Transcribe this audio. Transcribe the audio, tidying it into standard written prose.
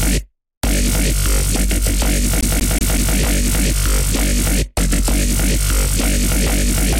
(no speech)